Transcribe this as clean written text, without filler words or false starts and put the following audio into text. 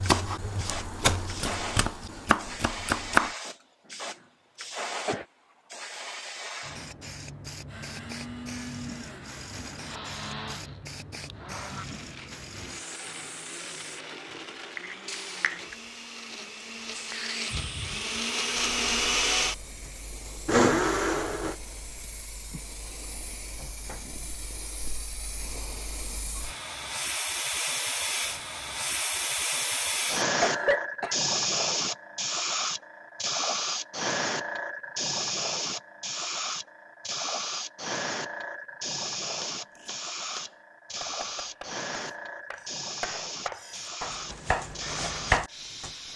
(no speech)